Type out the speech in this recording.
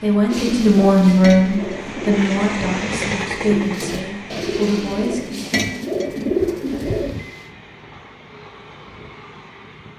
They went into the morning room. The more dogs looked good and said, "Will the boys